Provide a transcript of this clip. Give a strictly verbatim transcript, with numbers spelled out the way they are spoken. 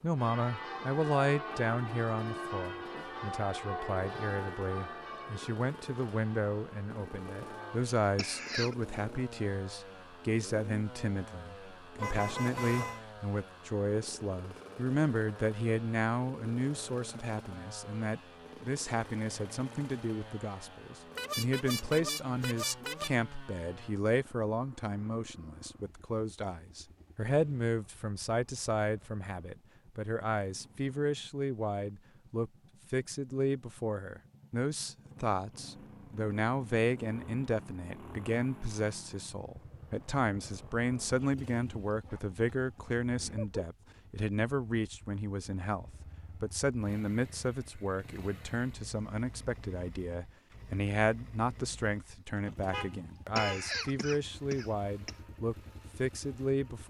No, Mama. I will lie down here on the floor, Natasha replied irritably, and she went to the window and opened it. Those eyes, filled with happy tears, gazed at him timidly, compassionately, and with joyous love. He remembered that he had now a new source of happiness, and that this happiness had something to do with the Gospels. When he had been placed on his camp bed, he lay for a long time motionless, with closed eyes. Her head moved from side to side from habit, but her eyes, feverishly wide, looked fixedly before her. Those thoughts, though now vague and indefinite, again possessed his soul. At times his brain suddenly began to work with a vigor, clearness, and depth it had never reached when he was in health. But suddenly, in the midst of its work, it would turn to some unexpected idea, and he had not the strength to turn it back again. Her eyes, feverishly wide, looked fixedly before